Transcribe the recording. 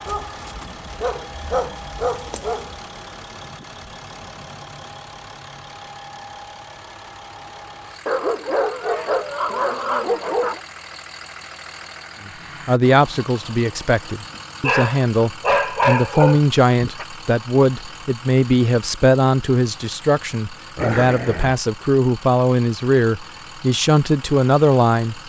Are the obstacles to be expected? The handle, and the foaming giant that would, it may be, have sped on to his destruction, and that of the passive crew who follow in his rear, is shunted to another line,